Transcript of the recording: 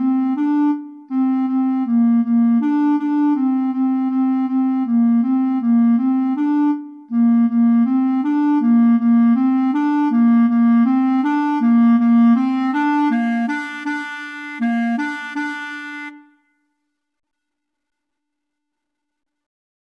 (no speech)